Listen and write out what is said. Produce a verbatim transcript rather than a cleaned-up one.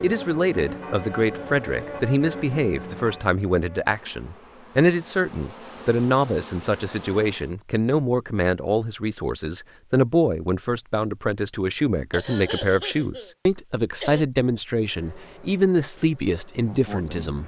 It is related of the great Frederick that he misbehaved the first time he went into action, and it is certain that a novice in such a situation can no more command all his resources than a boy when first bound apprentice to a shoemaker can make a pair of shoes. In the point of excited demonstration, even the sleepiest indifferentism